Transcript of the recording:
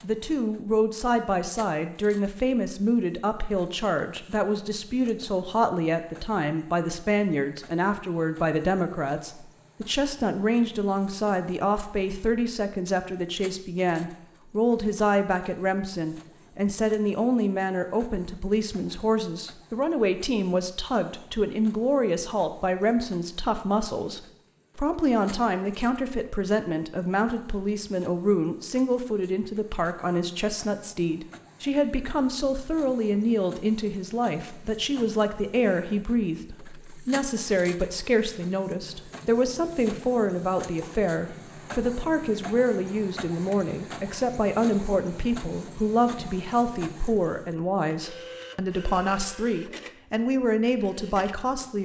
The two rode side by side during the famous mooted uphill charge that was disputed so hotly at the time by the Spaniards and afterward by the Democrats. The chestnut ranged alongside the off bay 30 seconds after the chase began, rolled his eye back at Remsen, and said in the only manner open to policemen's horses. The runaway team was tugged to an inglorious halt by Remsen's tough muscles. Promptly on time the counterfeit presentment of Mounted Policeman O'Roon single-footed into the park on his chestnut steed. She had become so thoroughly annealed into his life that she was like the air he breathed, necessary but scarcely noticed. There was something foreign about the affair, for the park is rarely used in the morning except by unimportant people who love to be healthy, poor, and wise. Upon us three, and we were enabled to buy costly